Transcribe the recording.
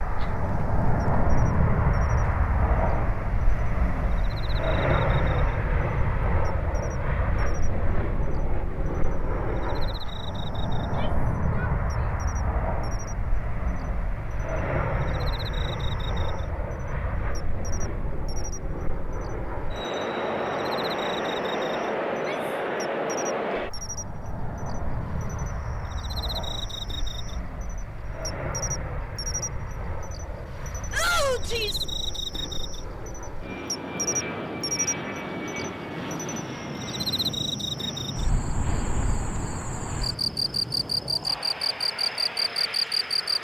(no speech)